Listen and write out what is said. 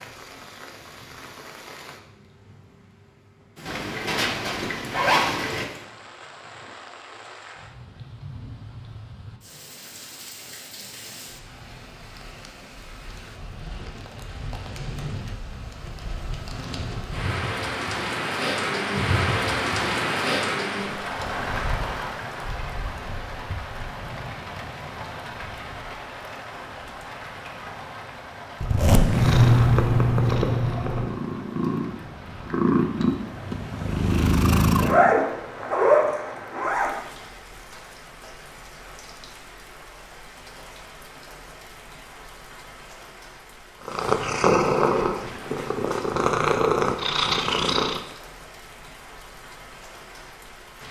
(no speech)